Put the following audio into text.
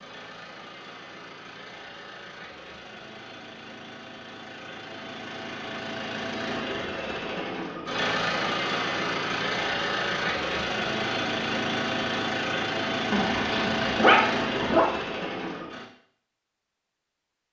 (no speech)